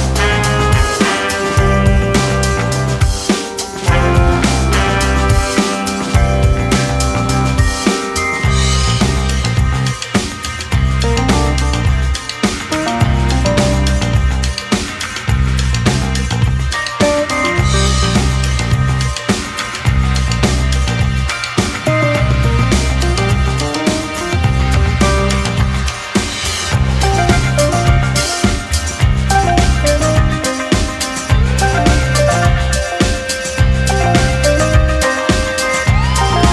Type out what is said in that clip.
(no speech)